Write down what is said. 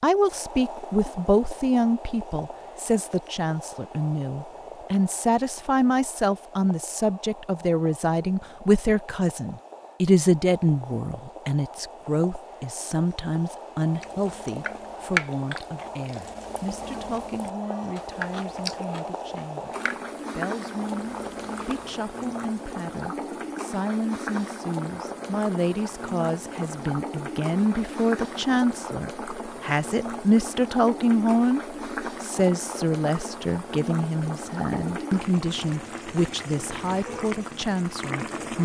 "I will speak with both the young people," says the Chancellor anew, "and satisfy myself on the subject of their residing with their cousin. It is a deadened world, and its growth is sometimes unhealthy for want of air." Mr. Tulkinghorn retires into another chamber. Bells ring, feet shuffle and patter. Silence ensues. My lady's cause has been again before the Chancellor. "Has it, Mr. Tulkinghorn?" says Sir Leicester, giving him his hand, in condition which this High Court of Chancery